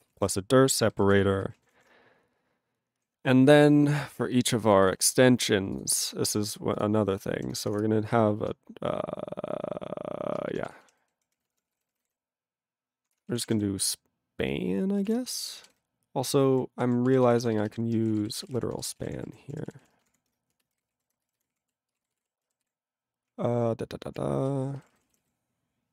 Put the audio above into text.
plus a dir separator. And then for each of our extensions, this is another thing. So we're going to have a, we're just going to do span, I guess. Also, I'm realizing I can use literal span here.